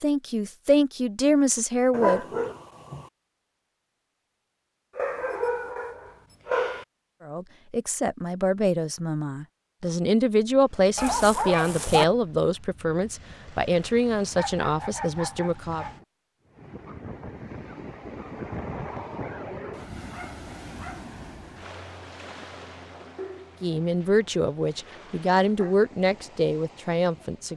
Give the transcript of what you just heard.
Thank you, dear Mrs. Harewood. Except my Barbados Mama. Does an individual place himself beyond the pale of those preferments by entering on such an office as Mr. Micawber? In virtue of which we got him to work next day with triumphant success.